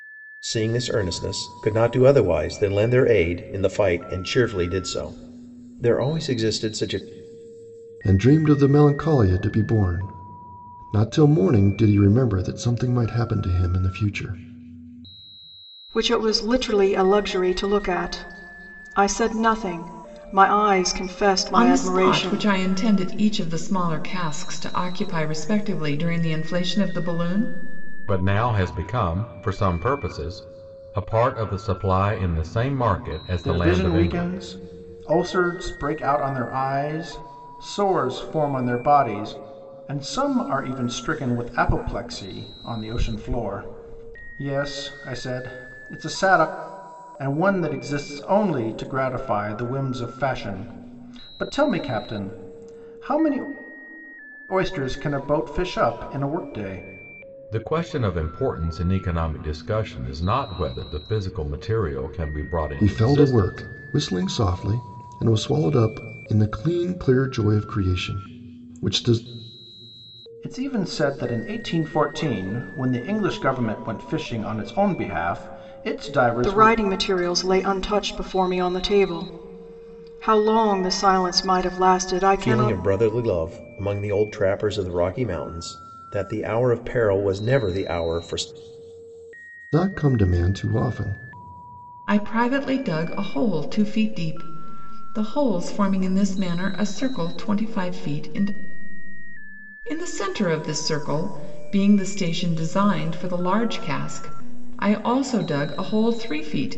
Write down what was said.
seeing this earnestness, could not do otherwise than lend their aid in the fight, and cheerfully did so. There always existed such a and dreamed of the Melancolia to be born. Not till morning did he remember that something might happen to him in the future, which it was literally a luxury to look at. I said nothing. My eyes confessed my admiration. On the spot which I intended each of the smaller casks to occupy respectively during the inflation of the balloon, but now has become, for some purposes, a part of the supply in the same market as the land of England. Ulcers break out on their eyes, sores form on their bodies, and some are even stricken with apoplexy on the ocean floor. Yes, I said, it's a sad and one that exists only to gratify the whims of fashion. But tell me, Captain, how many oysters can a boat fish up in a workday? The question of importance in economic discussion is not whether the physical material can be brought into existence. He fell to work, whistling softly, and was swallowed up in the clean, clear joy of creation, which does... It's even said that in 1814, when the English government went fishing on its own behalf, its divers... The writing materials lay untouched before me on the table. How long the silence might have lasted, I cannot... Feeling of brotherly love among the old trappers of the Rocky Mountains, that the hour of peril was never the hour for... Not come to man too often. I privately dug a hole 2 feet deep, the holes forming in this manner a circle 25 feet in the center of this circle, being the station designed for the large cask, I also dug a hole 3 feet